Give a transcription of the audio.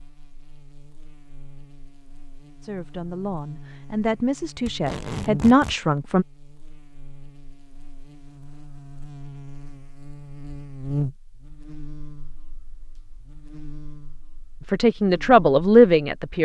served on the lawn, and that Mrs. Touchette had not shrunk from for taking the trouble of living at the Pier